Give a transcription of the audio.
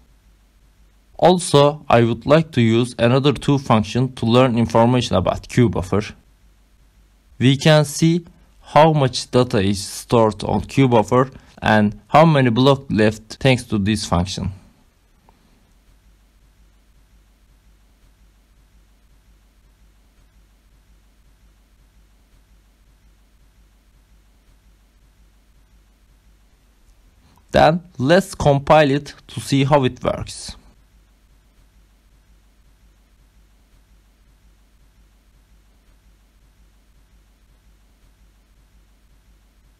Also, I would like to use another two functions to learn information about QBuffer. We can see how much data is stored on QBuffer and how many blocks left thanks to this function. Then let's compile it to see how it works.